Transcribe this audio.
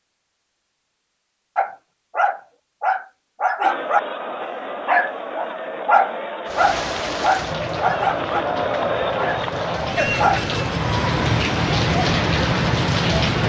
(no speech)